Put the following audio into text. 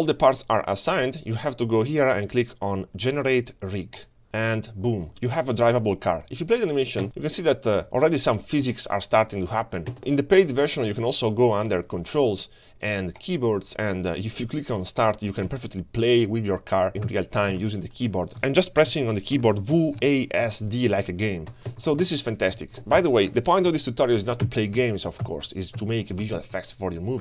all the parts are assigned, you have to go here and click on Generate Rig. And boom, you have a drivable car. If you play the animation, you can see that already some physics are starting to happen. In the paid version, you can also go under Controls and Keyboards, and if you click on Start, you can perfectly play with your car in real time using the keyboard and just pressing on the keyboard WASD like a game. So this is fantastic. By the way, the point of this tutorial is not to play games, of course, is to make visual effects for your movie.